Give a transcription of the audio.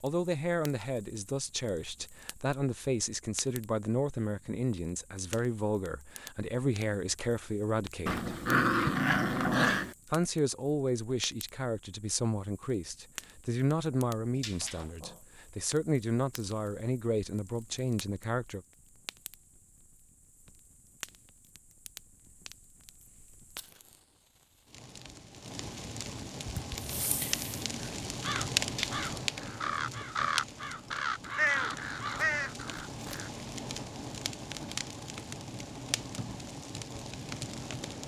Although the hair on the head is thus cherished, that on the face is considered by the North American Indians as very vulgar, and every hair is carefully eradicated. Fanciers always wish each character to be somewhat increased. They do not admire a medium standard. They certainly do not desire any great and abrupt change in the character.